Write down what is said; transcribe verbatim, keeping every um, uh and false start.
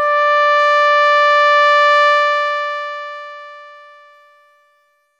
(no speech)